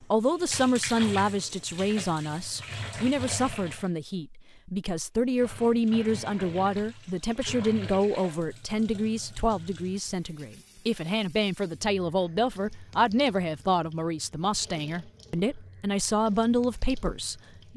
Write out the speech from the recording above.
Although the summer sun lavished its rays on us, we never suffered from the heat, because 30 or 40 meters underwater, the temperature didn't go over 10 degrees, 12 degrees centigrade. If it hadn't been for the tale of Old Duffer, I'd never have thought of Maurice the Mustanger. And I saw a bundle of papers.